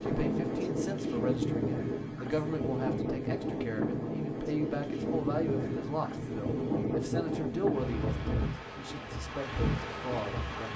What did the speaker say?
If you pay 15 cents for registering it, the government will have to take extra care of it and even pay you back its full value if it is lost. If Senator Dilworthy wasn't in it, you should suspect that it's a fraud on the government.